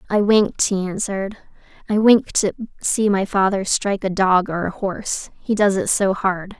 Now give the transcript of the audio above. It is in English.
"I winked," he answered. "I winked to see my father strike a dog or a horse. He does it so hard.